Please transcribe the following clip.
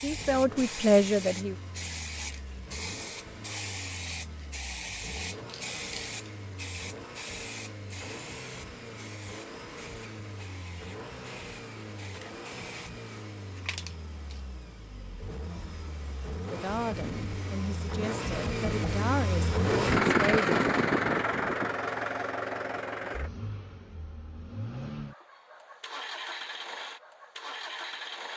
He felt with pleasure that he the garden, and he suggested that if Darius could be persuaded